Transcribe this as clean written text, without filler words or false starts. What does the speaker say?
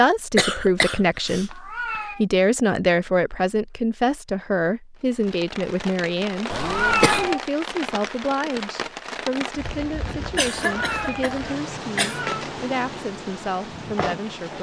does disapprove the connection. He dares not therefore at present confess to her his engagement with Marianne. He feels himself obliged. From his dependent situation, he gave into her scheme, and absents himself from Devonshire